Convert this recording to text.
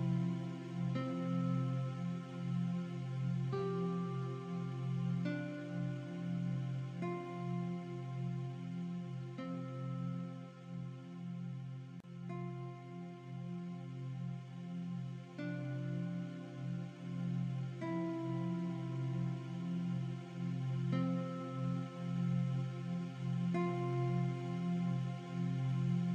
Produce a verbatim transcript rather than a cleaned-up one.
(no speech)